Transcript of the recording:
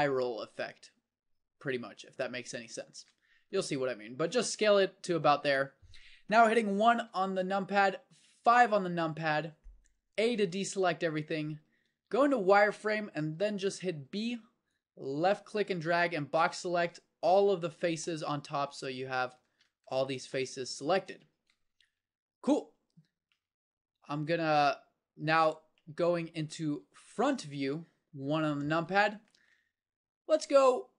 spiral effect, pretty much, if that makes any sense. You'll see what I mean, but just scale it to about there. Now we're hitting 1 on the numpad, 5 on the numpad, A to deselect everything, go into wireframe, and then just hit B, left click and drag, and box select all of the faces on top so you have all these faces selected. Cool. I'm gonna now going into front view, 1 on the numpad. Let's go